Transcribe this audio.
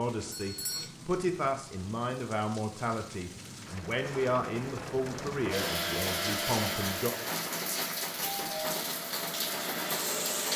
modesty putteth us in mind of our mortality, and when we are in the full career of worldly pomp and